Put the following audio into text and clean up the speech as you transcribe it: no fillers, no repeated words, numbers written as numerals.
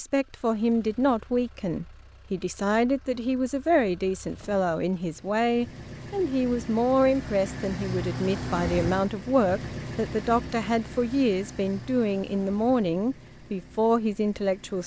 respect for him did not weaken. He decided that he was a very decent fellow in his way, and he was more impressed than he would admit by the amount of work that the doctor had for years been doing in the morning before his intellectual